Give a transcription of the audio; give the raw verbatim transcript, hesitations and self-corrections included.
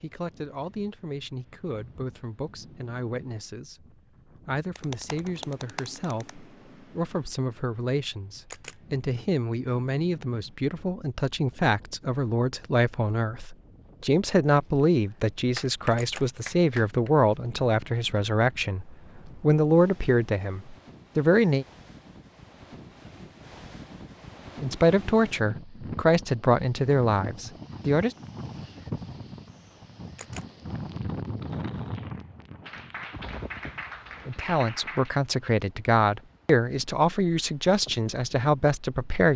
He collected all the information he could, both from books and eyewitnesses, either from the Saviour's mother herself, or from some of her relations, and to him we owe many of the most beautiful and touching facts of our Lord's life on earth. James had not believed that Jesus Christ was the Saviour of the world until after his resurrection, when the Lord appeared to him. The very name. In spite of torture, Christ had brought into their lives. The artist and talents were consecrated to God. Here is to offer you suggestions as to how best to prepare